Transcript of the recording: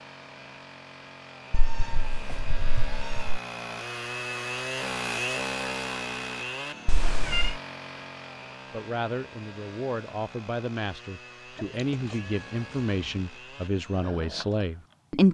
but rather in the reward offered by the master to any who could give information of his runaway slave.